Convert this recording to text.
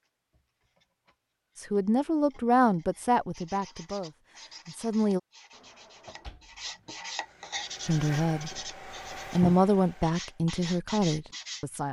who had never looked round but sat with her back to both, and suddenly turned her head, and the mother went back into her cottage with silence.